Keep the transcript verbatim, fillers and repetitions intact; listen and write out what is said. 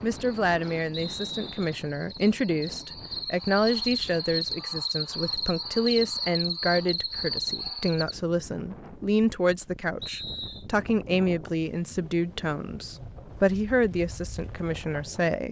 Mister Vladimir and the Assistant Commissioner, introduced, acknowledged each other's existence with punctilious and guarded courtesy, not to listen, leaned towards the couch, talking amiably in subdued tones. But he heard the Assistant Commissioner say,